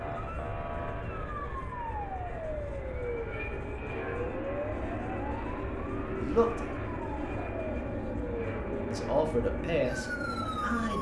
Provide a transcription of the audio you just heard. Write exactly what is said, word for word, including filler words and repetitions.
Look, it's all for the past. I